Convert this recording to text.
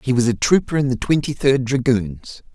He was a trooper in the 23rd Dragoons.